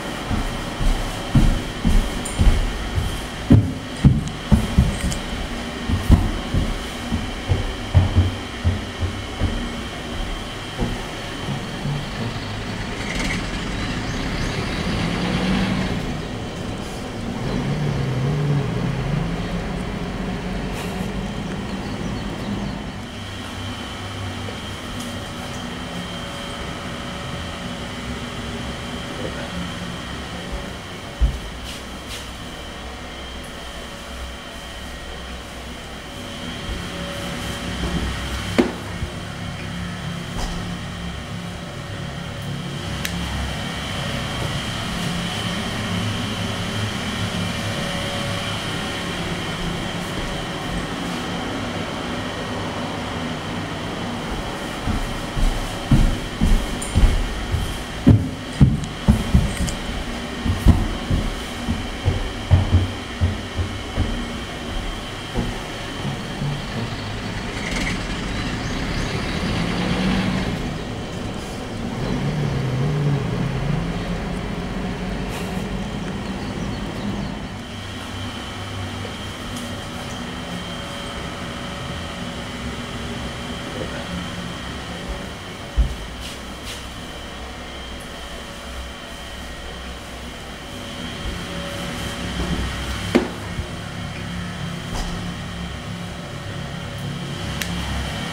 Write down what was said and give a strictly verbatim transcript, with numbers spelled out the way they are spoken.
(no speech)